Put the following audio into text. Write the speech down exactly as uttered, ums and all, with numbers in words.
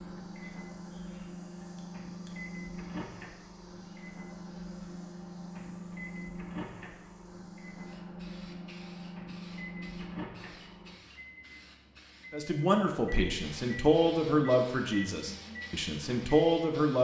Manifested wonderful patience and told of her love for Jesus. Patience and told of her love